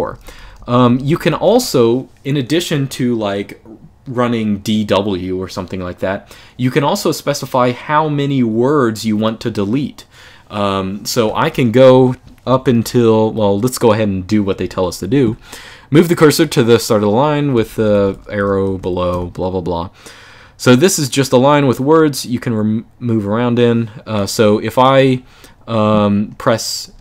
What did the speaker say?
You can also, in addition to like running DW or something like that, you can also specify how many words you want to delete. So I can go up until, well, let's go ahead and do what they tell us to do. Move the cursor to the start of the line with the arrow below, blah, blah, blah. So this is just a line with words you can move around in. So if I press